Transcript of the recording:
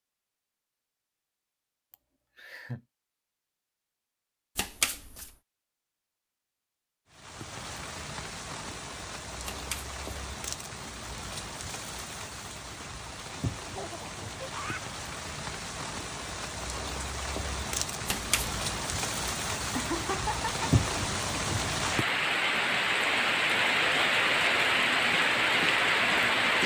(no speech)